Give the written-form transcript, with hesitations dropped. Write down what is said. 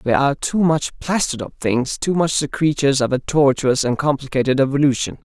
There are too much plastered up things, too much the creatures of a tortuous and complicated evolution.